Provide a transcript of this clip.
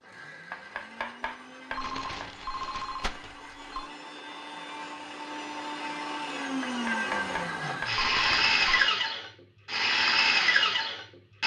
(no speech)